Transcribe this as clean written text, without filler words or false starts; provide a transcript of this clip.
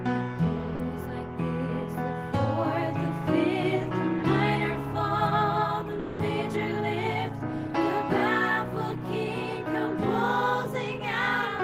(no speech)